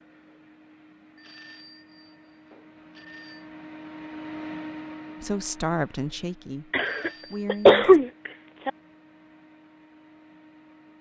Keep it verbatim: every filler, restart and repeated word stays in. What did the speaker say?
So starved and shaky. Weary.